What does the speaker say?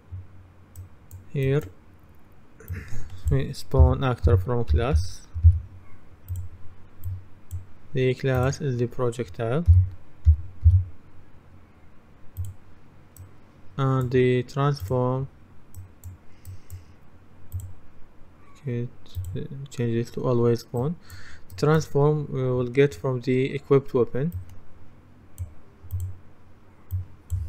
here we spawn actor from class. The class is the projectile, and the transform, okay, change it to always spawn. Transform we will get from the equipped weapon.